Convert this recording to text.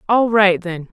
All right then.